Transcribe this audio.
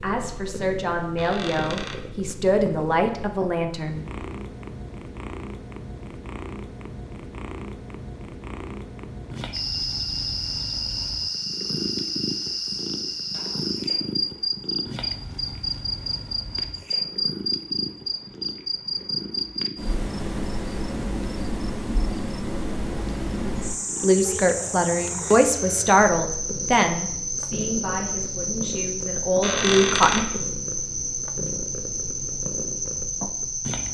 As for Sir John Malyoe, he stood in the light of a lantern. Blue skirt fluttering. Voice was startled. Then, seeing by his wooden shoes an old blue cotton